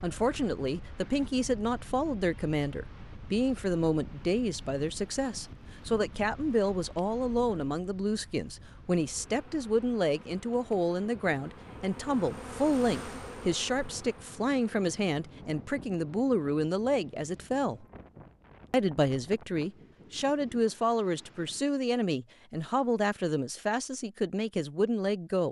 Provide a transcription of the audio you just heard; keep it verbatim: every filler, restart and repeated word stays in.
Unfortunately, the Pinkies had not followed their commander, being for the moment dazed by their success, so that Captain Bill was all alone among the Blueskins when he stepped his wooden leg into a hole in the ground and tumbled full length, his sharp stick flying from his hand and pricking the Boolaroo in the leg as it fell. Excited by his victory, shouted to his followers to pursue the enemy and hobbled after them as fast as he could make his wooden leg go.